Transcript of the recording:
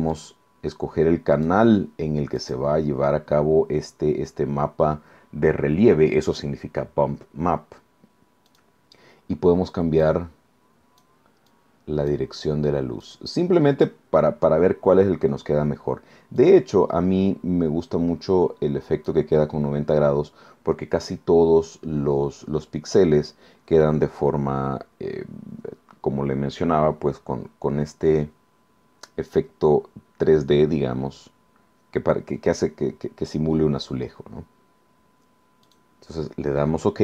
Vamos a escoger el canal en el que se va a llevar a cabo este mapa de relieve. Eso significa bump map. Y podemos cambiar la dirección de la luz, simplemente para ver cuál es el que nos queda mejor. De hecho, a mí me gusta mucho el efecto que queda con 90 grados, porque casi todos los píxeles quedan de forma, como le mencionaba, pues con este efecto 3D, digamos, que hace que simule un azulejo, ¿no? Entonces le damos OK.